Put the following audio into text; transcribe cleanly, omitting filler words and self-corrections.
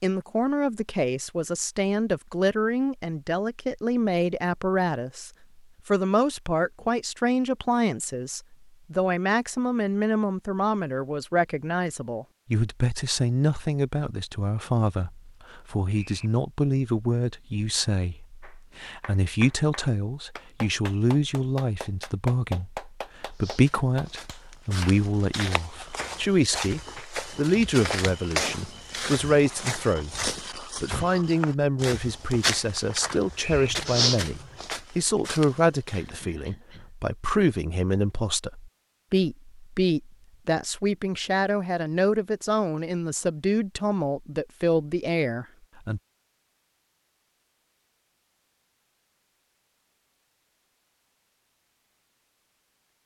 In the corner of the case was a stand of glittering and delicately made apparatus, for the most part quite strange appliances, though a maximum and minimum thermometer was recognizable. "You had better say nothing about this to our father, for he does not believe a word you say. And if you tell tales, you shall lose your life into the bargain. But be quiet, and we will let you off." Shuiski, the leader of the revolution, was raised to the throne, but finding the memory of his predecessor still cherished by many, he sought to eradicate the feeling by proving him an impostor. Beat, beat. That sweeping shadow had a note of its own in the subdued tumult that filled the air.